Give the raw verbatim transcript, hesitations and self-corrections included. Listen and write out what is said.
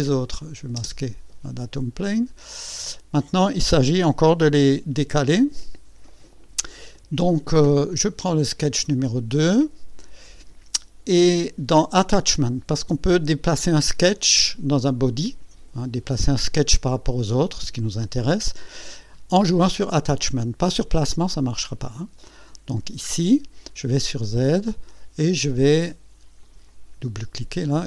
les autres, je vais masquer la datum plane. Maintenant, il s'agit encore de les décaler. Donc, euh, je prends le sketch numéro deux. Et dans Attachment, parce qu'on peut déplacer un sketch dans un body, hein, déplacer un sketch par rapport aux autres, ce qui nous intéresse, en jouant sur Attachment. Pas sur Placement, ça ne marchera pas. Hein. Donc ici, je vais sur Z et je vais double-cliquer là